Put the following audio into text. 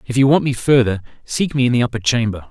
If you want me further, seek me in the upper chamber.